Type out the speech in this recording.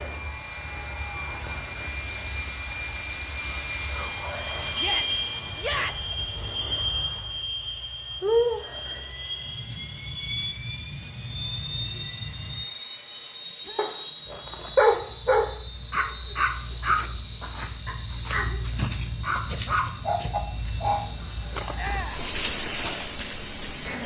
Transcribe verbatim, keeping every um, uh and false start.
Yes! Yes! Woo.